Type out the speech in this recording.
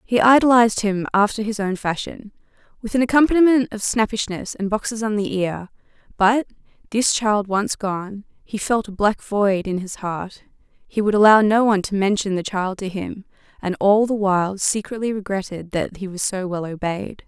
He idolized him after his own fashion, with an accompaniment of snappishness and boxes on the ear, but, this child once gone, he felt a black void in his heart. He would allow no one to mention the child to him, and all the while secretly regretted that he was so well obeyed.